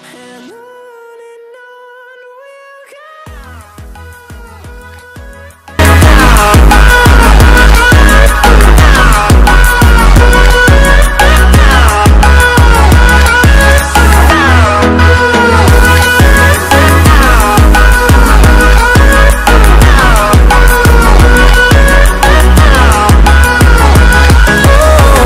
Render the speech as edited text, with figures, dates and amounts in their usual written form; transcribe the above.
And on